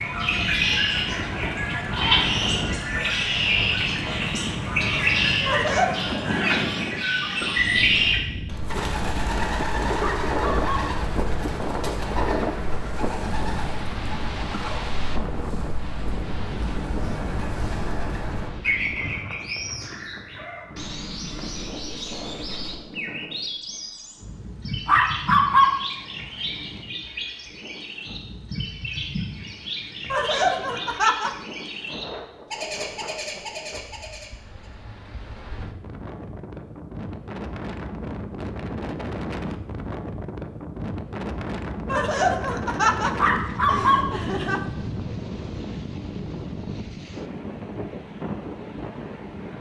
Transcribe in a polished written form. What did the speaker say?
(no speech)